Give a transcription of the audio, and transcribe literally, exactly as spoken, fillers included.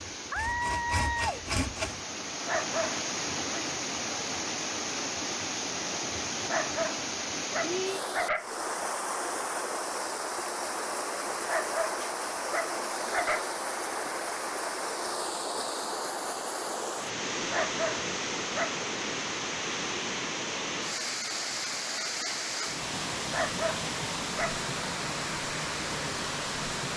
(no speech)